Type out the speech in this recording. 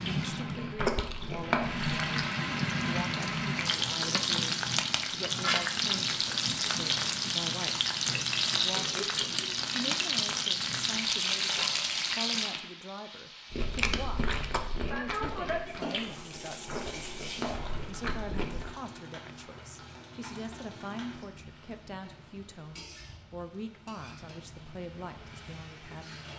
Instantly breathe while walking together. Walk up to me out of fear, yet realize strangers. Say, my wife. Walk. He made my answer, signs to notice it, calling out to the driver. His watch. Only 3 things. My name he starts to sophisticate. And so far I've had to cough to get my choice. She suggested a fine portrait kept down to a few tones, or Greek farms on which the play of light is the only pattern.